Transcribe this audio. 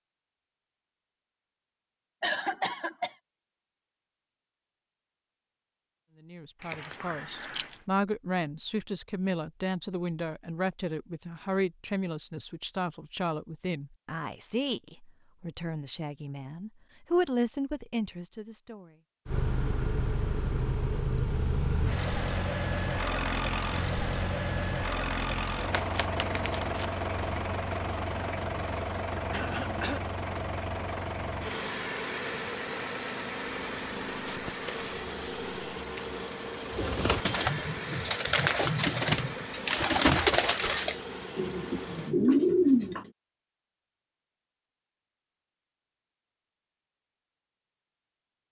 The nearest part of the forest. Margaret ran, swift as Camilla, down to the window and rapped at it with a hurried tremulousness which startled Charlotte within. "I see," returned the Shaggy Man, who had listened with interest to the story.